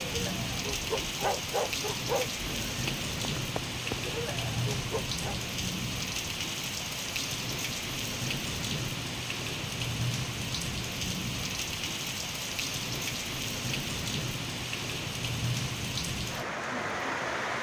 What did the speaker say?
(no speech)